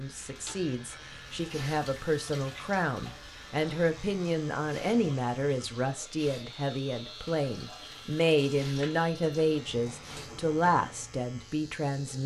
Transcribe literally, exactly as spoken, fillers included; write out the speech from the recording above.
succeeds, she can have a personal crown, and her opinion on any matter is rusty and heavy and plain, made in the night of ages to last and be transmitted.